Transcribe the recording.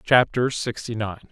Chapter 69.